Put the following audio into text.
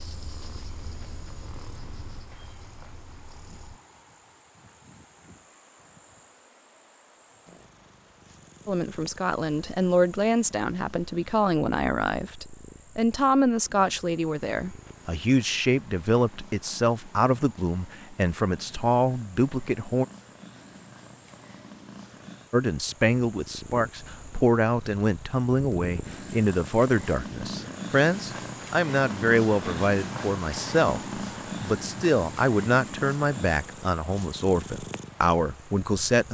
From Scotland, and Lord Lansdowne happened to be calling when I arrived. And Tom and the Scotch lady were there. A huge shape developed itself out of the gloom, and from its tall, duplicate horn, and spangled with sparks, poured out and went tumbling away into the farther darkness. Friends, I am not very well provided for myself, but still I would not turn my back on a homeless orphan. When Cosette